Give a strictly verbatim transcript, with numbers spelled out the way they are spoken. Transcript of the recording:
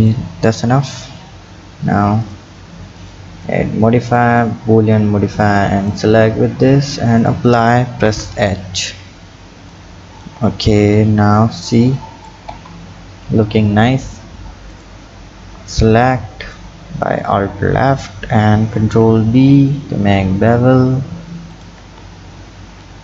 That's enough. Now add modifier, boolean modifier, and select with this and apply. Press H. Okay, now see, looking nice. Select by Alt left and Control B to make bevel.